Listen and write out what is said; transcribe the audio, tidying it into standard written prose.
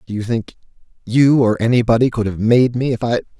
Do you think you or anybody could have made me if I...